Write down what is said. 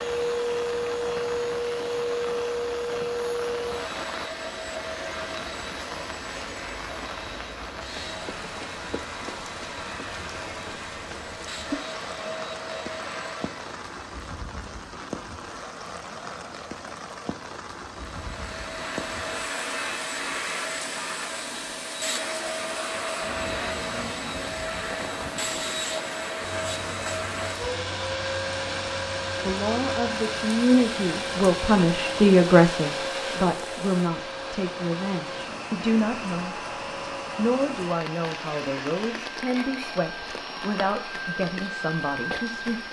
The law of the community will punish the aggressor, but will not take revenge. Do not know, nor do I know how the roads can be swept without getting somebody to sweep